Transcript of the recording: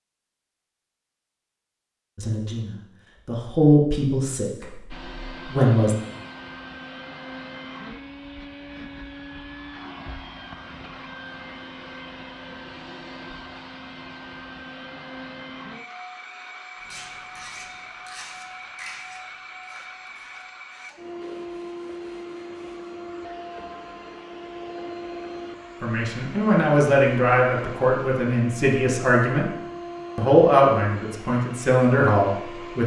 And Aegina, the whole people sick. When was and when I was letting drive at the court with an insidious argument, the whole outline of its pointed cylinder hull